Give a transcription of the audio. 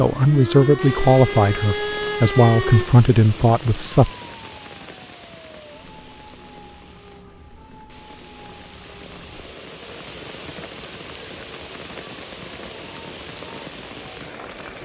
so unreservedly qualified her, as while confronted in thought with such